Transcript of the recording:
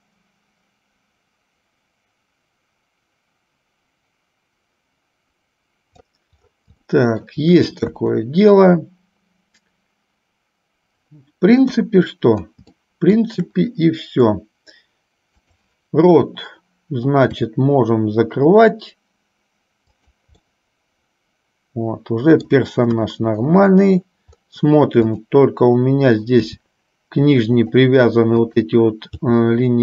Так, есть такое дело. В принципе, что? В принципе, и все. Рот, значит, можем закрывать. Вот, уже персонаж нормальный. Смотрим, только у меня здесь к нижней привязаны вот эти вот линии